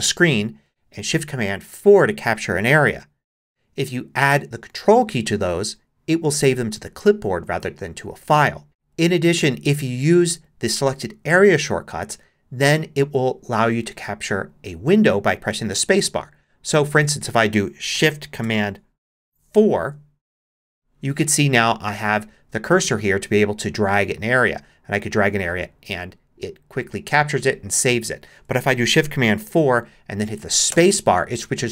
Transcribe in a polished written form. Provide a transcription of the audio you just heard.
screen and Shift-Command-4 to capture an area. If you add the Control key to those it will save them to the clipboard rather than to a file. In addition, if you use the selected area shortcuts then it will allow you to capture a window by pressing the spacebar. So for instance if I do Shift-Command-4 you could see now I have the cursor here to be able to drag an area. And I could drag an area and it quickly captures it and saves it. But if I do Shift-Command-4 and then hit the spacebar it switches